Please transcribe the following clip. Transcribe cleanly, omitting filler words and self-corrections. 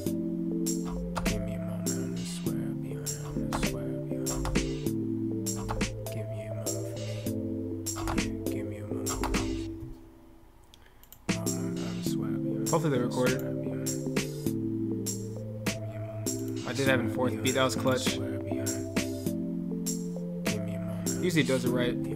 Give me a moment, I'ma swear I'll be on it, I'ma swear I'll be on it. Give me a moment for me, yeah, give me a moment for me. Moment, I'ma swear I'll be on it. Hopefully they recorded. I did have in fourth beat, that was clutch. Usually does it right.